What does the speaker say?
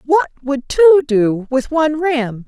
What would 2 do with 1 ram?